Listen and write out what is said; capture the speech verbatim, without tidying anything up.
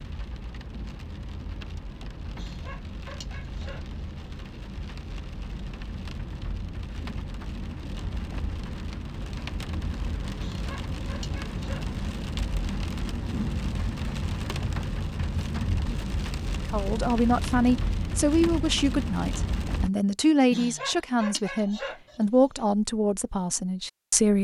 Cold, are we not, Fanny? So we will wish you good night. And then the two ladies shook hands with him and walked on towards the parsonage. Serious.